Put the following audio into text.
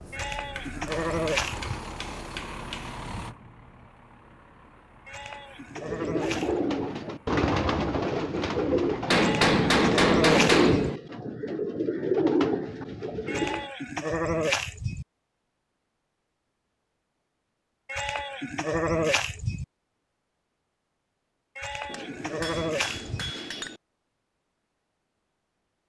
(no speech)